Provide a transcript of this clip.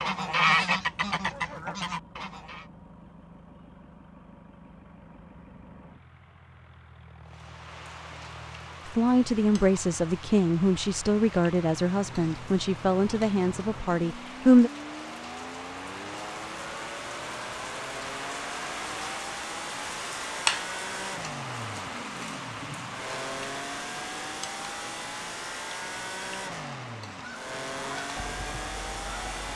Flying to the embraces of the king whom she still regarded as her husband, when she fell into the hands of a party whom